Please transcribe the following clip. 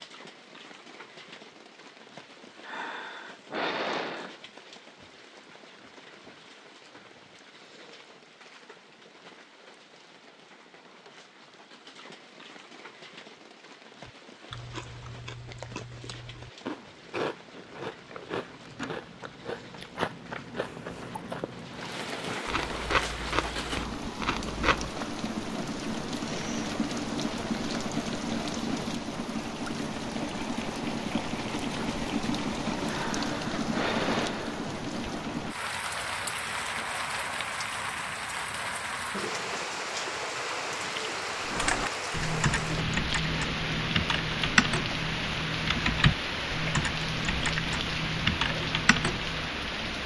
(no speech)